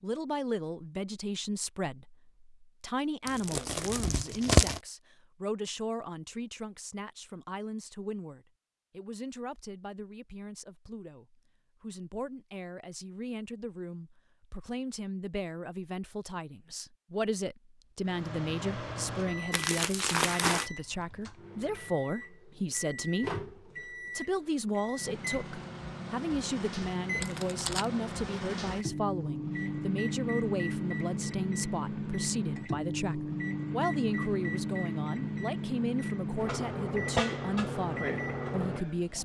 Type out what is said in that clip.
Little by little, vegetation spread. Tiny animals, worms, insects, rode ashore on tree trunks snatched from islands to windward. It was interrupted by the reappearance of Pluto, whose important air as he re-entered the room proclaimed him the bearer of eventful tidings. "What is it?" demanded the Major, spurring ahead of the others and riding up to the tracker. "Therefore," he said to me, "to build these walls it took..." Having issued the command in a voice loud enough to be heard by his following, the Major rode away from the blood-stained spot, preceded by the tracker. While the inquiry was going on, light came in from a quartet hitherto unthought of, where he could be expected.